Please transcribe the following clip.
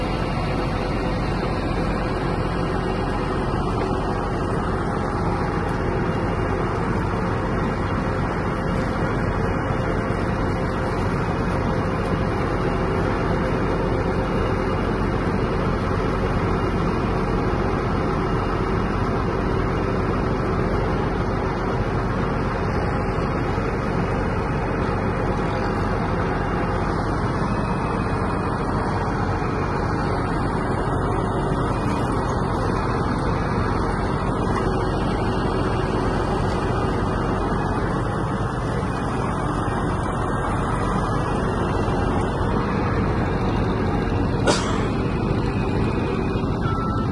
(no speech)